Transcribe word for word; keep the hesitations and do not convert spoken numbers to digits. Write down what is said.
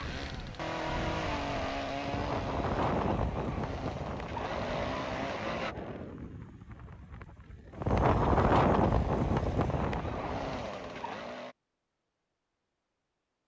(no speech)